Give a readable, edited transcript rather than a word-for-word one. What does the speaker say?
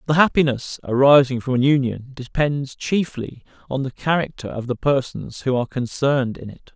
The happiness arising from an union depends chiefly on the character of the persons who are concerned in it.